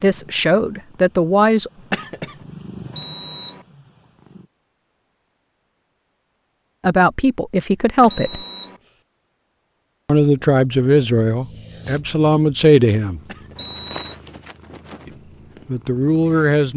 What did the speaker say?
This showed that the wise about people if he could help it. One of the tribes of Israel, Absalom would say to him, "But the ruler has